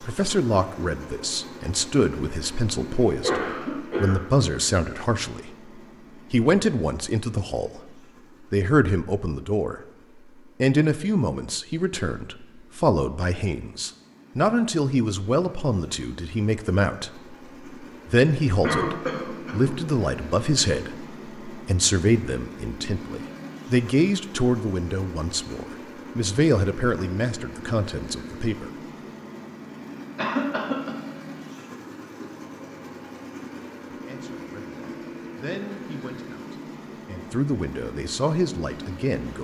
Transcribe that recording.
Professor Locke read this and stood with his pencil poised when the buzzer sounded harshly. He went at once into the hall. They heard him open the door, and in a few moments he returned, followed by Haynes. Not until he was well upon the two did he make them out. Then he halted, lifted the light above his head, and surveyed them intently. They gazed toward the window once more. Miss Vale had apparently mastered the contents of the paper. Then he went out, and through the window they saw his light again go